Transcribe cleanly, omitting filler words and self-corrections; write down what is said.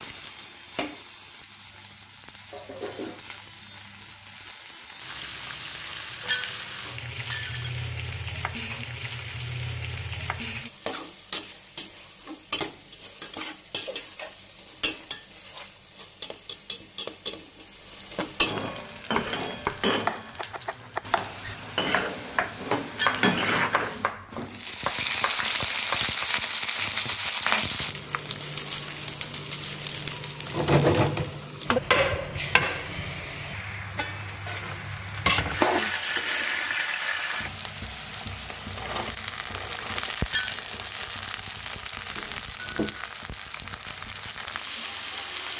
(no speech)